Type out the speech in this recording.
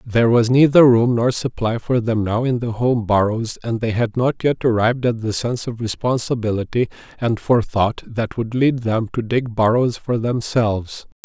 There was neither room nor supply for them now in the home boroughs, and they had not yet arrived at the sense of responsibility and forethought that would lead them to dig burrows for themselves.